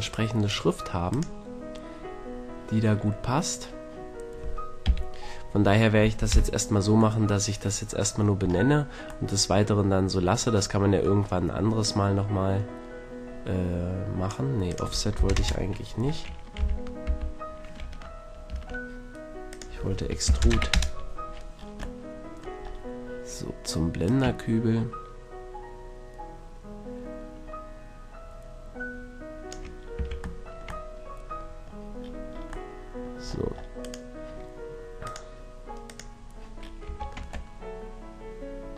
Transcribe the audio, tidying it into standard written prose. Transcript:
entsprechende Schrift haben, die da gut passt. Von daher werde ich das jetzt erstmal so machen, dass ich das jetzt erstmal nur benenne und des Weiteren dann so lasse. Das kann man ja irgendwann ein anderes Mal nochmal machen. Ne, Offset wollte ich eigentlich nicht. Ich wollte Extrude. So, zum Blenderkübel. So.